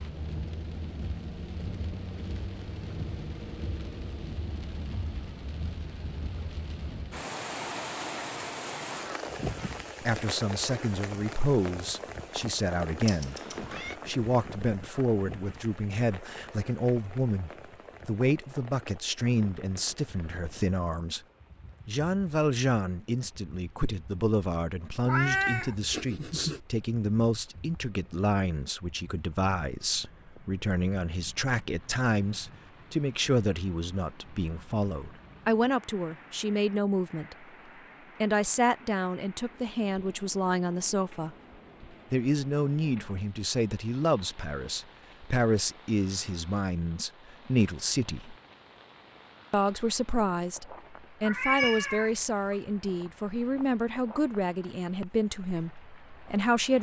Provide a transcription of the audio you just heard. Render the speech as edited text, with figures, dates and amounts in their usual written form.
After some seconds of repose, she set out again. She walked bent forward with drooping head, like an old woman. The weight of the bucket strained and stiffened her thin arms. Jean Valjean instantly quitted the boulevard and plunged into the streets, taking the most intricate lines which he could devise, returning on his track at times to make sure that he was not being followed. I went up to her. She made no movement. And I sat down and took the hand which was lying on the sofa. There is no need for him to say that he loves Paris. Paris is his mind's natal city. Dogs were surprised, and Philo was very sorry indeed, for he remembered how good Raggedy Ann had been to him, and how she had